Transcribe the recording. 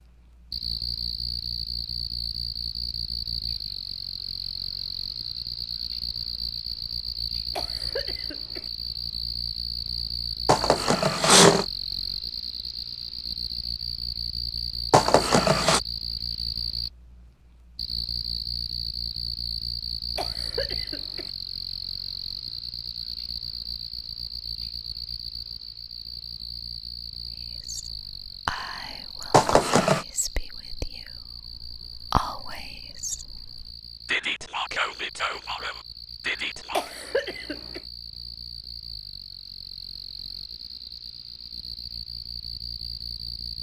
(no speech)